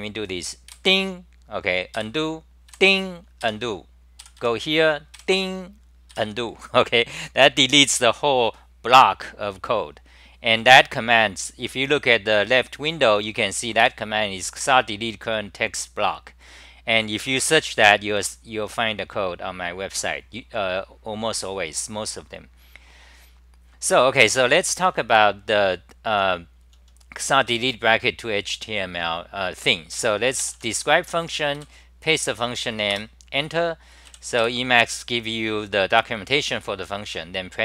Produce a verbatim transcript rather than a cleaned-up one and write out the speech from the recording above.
Let me do this. Ding. Okay, undo. Ding. Undo. Go here. Ding. Undo. Okay, that deletes the whole block of code. And that command, if you look at the left window, you can see that command is start delete current text block. And if you search that, you'll you'll find the code on my website. Uh, almost always, most of them. So okay, so let's talk about the uh, start delete bracket to H T M L uh, thing. So let's describe function, paste the function name, enter. So Emacs give you the documentation for the function, then press